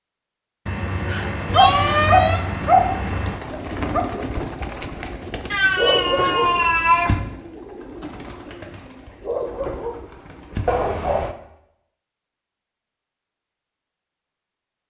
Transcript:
(no speech)